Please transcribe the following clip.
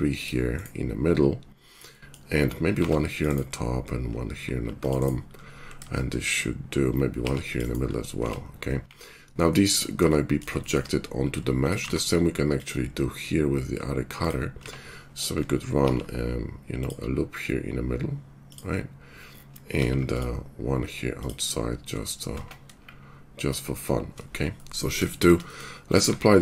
3 here in the middle, and maybe 1 here on the top and 1 here in the bottom, and this should do maybe 1 here in the middle as well. Okay, now these are gonna be projected onto the mesh. The same we can actually do here with the other cutter. So we could run you know, a loop here in the middle, right, and 1 here outside just for fun. Okay, so Shift 2, let's apply